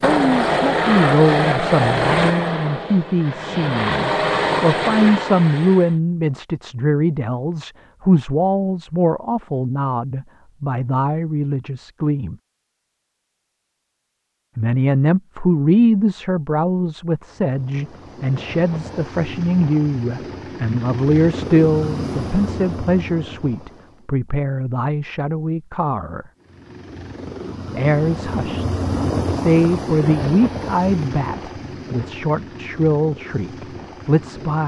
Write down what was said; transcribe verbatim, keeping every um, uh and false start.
Let me roll some wild and heathy sea, or find some ruin midst its dreary dells, whose walls more awful nod by thy religious gleam. Many a nymph who wreathes her brows with sedge, and sheds the freshening dew, and lovelier still, the pensive pleasures sweet, prepare thy shadowy car. Airs hushed, save where the weak-eyed bat, with short shrill shriek, flits by